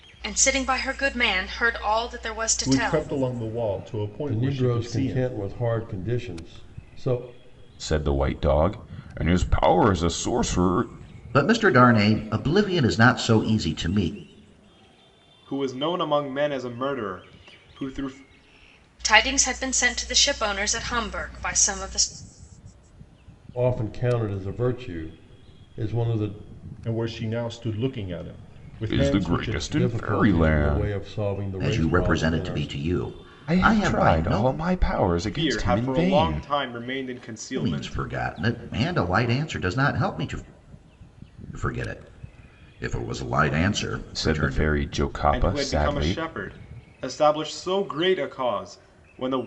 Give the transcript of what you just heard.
and sitting by her good man, heard all that there was to tell. We crept along the wall to a point where she could see him. The Negro's content with hard conditions. So, said the white dog, and his power as a sorcerer. But Mr. Darnay, oblivion is not so easy to meet. Who was known among men as a murderer, who through... Tidings had been sent to the ship owners at Hamburg by some of the... often counted as a virtue, is one of the... And where she now stood looking at him. Is the greatest in fairyland. As you represent it to be to you. I have tried all my powers against him in vain. For a long time remained in concealment. Means forgotten it, and a light answer does not help me to forget it. If it was a light answer, said the fairy Jocapa sadly. And who had become a shepherd, established so great a cause, when the